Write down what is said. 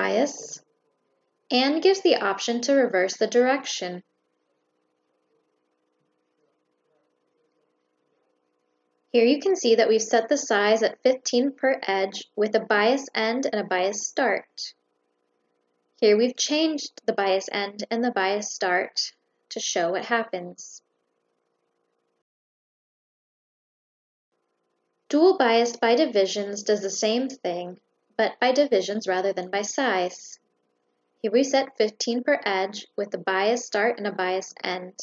bias, and gives the option to reverse the direction. Here you can see that we've set the size at 15 per edge with a bias end and a bias start. Here we've changed the bias end and the bias start to show what happens. Dual biased by divisions does the same thing, but by divisions rather than by size. Here we set 15 per edge with a bias start and a bias end.